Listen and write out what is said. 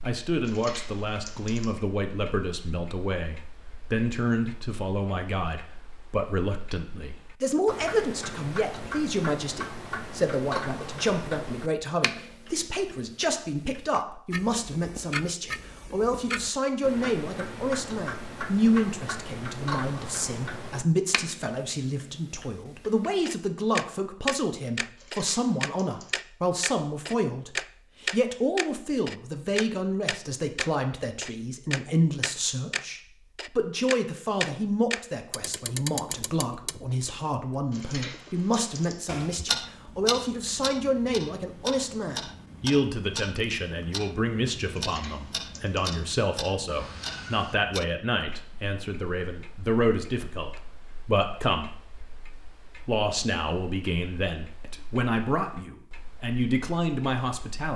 I stood and watched the last gleam of the white leopardess melt away, then turned to follow my guide, but reluctantly. "There's more evidence to come yet, please your majesty," said the white rabbit, jumping up in a great hurry. "This paper has just been picked up. You must have meant some mischief, or else you'd have signed your name like an honest man." New interest came into the mind of Sim. As midst his fellows he lived and toiled, but the ways of the Glug folk puzzled him, for some won honour, while some were foiled. Yet all were filled with a vague unrest as they climbed their trees in an endless search. But Joy the father, he mocked their quest when he marked a Glug on his hard-won pearl. "You must have meant some mischief, or else you'd have signed your name like an honest man." "Yield to the temptation, and you will bring mischief upon them, and on yourself also. Not that way at night," answered the raven. "The road is difficult. But come, loss now will be gained then. When I brought you, and you declined my hospitality,